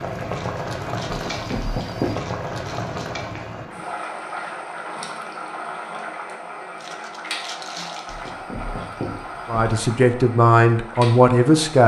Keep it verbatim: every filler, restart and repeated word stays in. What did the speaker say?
By the subjective mind on whatever scale